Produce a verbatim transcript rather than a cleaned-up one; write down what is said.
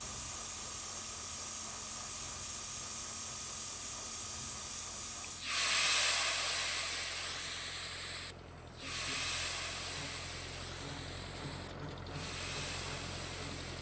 (no speech)